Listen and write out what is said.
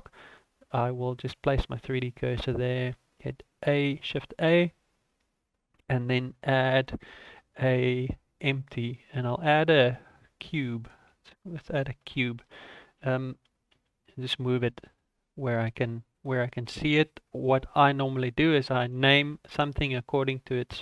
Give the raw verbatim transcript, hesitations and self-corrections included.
I will just place my three D cursor there, hit A, Shift A, and then add a empty, and I'll add a cube. Let's add a cube. Um, just move it where I can where I can see it. What I normally do is I name something according to its